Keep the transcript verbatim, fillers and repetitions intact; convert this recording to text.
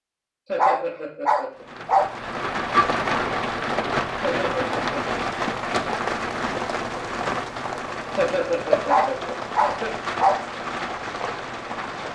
(no speech)